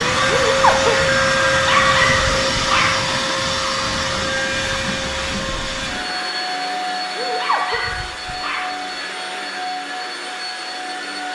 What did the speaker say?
(no speech)